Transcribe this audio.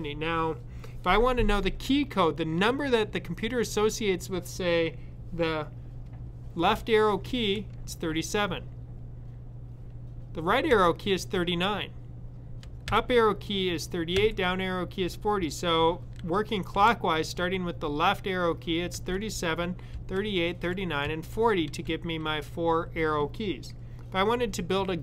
Now, if I want to know the key code, the number that the computer associates with, say, the left arrow key, it's 37. The right arrow key is 39. Up arrow key is 38, down arrow key is 40. So working clockwise, starting with the left arrow key, it's 37, 38, 39, and 40 to give me my 4 arrow keys. If I wanted to build a